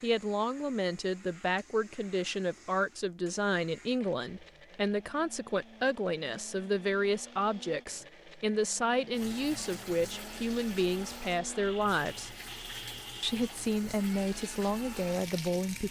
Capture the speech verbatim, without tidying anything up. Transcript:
He had long lamented the backward condition of arts of design in England and the consequent ugliness of the various objects in the sight and use of which human beings pass their lives. She had seen and noticed long ago at the ball in